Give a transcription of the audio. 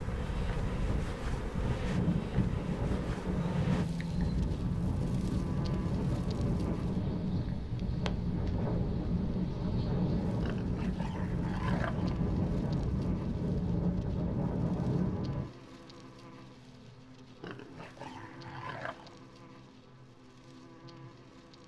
(no speech)